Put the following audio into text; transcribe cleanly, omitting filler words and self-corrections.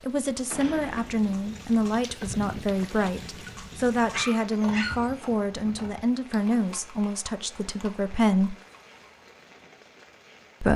It was a December afternoon, and the light was not very bright, so that she had to lean far forward until the end of her nose almost touched the tip of her pen.